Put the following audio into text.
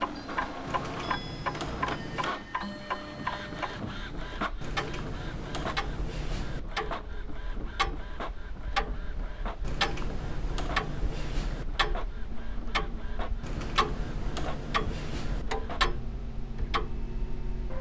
(no speech)